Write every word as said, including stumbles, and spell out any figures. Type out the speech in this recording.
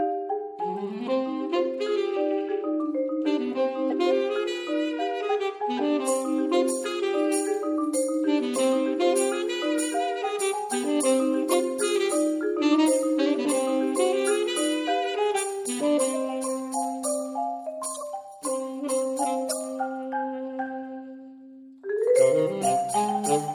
(no speech)